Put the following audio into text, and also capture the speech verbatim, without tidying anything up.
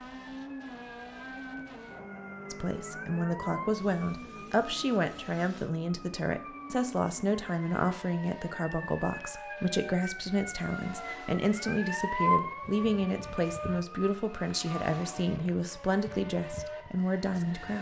place, and when the clock was wound, up she went triumphantly into the turret. The princess lost no time in offering it the carbuncle box, which it grasped in its talons, and instantly disappeared, leaving in its place the most beautiful prince she had ever seen. He was splendidly dressed and wore a diamond crown.